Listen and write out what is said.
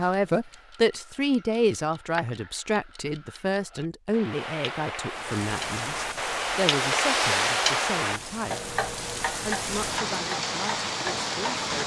however, that 3 days after I had abstracted the first and only egg I took from that nest, there was a second of the same type, and much as I would like this also